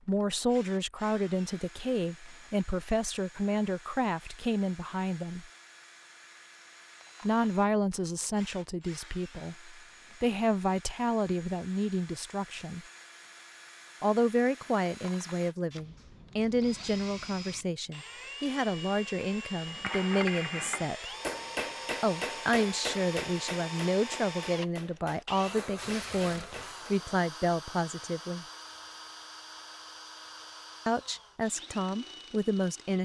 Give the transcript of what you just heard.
More soldiers crowded into the cave, and Professor Commander Kraft came in behind them. Nonviolence is essential to these people. They have vitality without needing destruction. Although very quiet in his way of living, and in his general conversation, he had a larger income than many in his set. "Oh, I am sure that we shall have no trouble getting them to buy all that they can afford," replied Belle positively. "Ouch?" asked Tom, with the most innocent